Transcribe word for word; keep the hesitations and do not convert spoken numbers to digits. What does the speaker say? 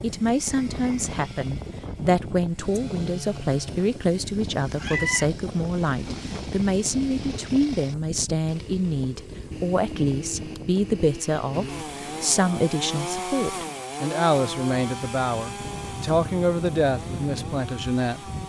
It may sometimes happen that when tall windows are placed very close to each other for the sake of more light, the masonry between them may stand in need, or at least be the better of, some additional support. And Alice remained at the Bower, talking over the death of Miss Plantagenet.